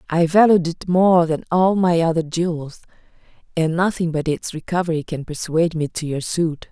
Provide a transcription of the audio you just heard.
I valued it more than all my other jewels, and nothing but its recovery can persuade me to your suit.